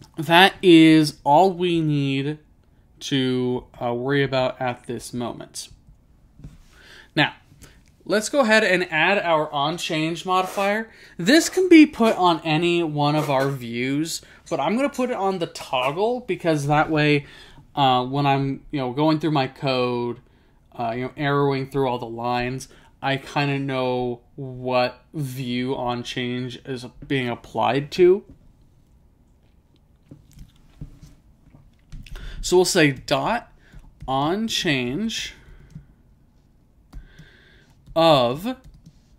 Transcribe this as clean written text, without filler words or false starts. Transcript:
that is all we need to worry about at this moment. Now, let's go ahead and add our onChange modifier. This can be put on any one of our views, but I'm going to put it on the toggle because that way, when I'm going through my code, arrowing through all the lines, I kind of know what view onChange is being applied to. So we'll say dot onChange of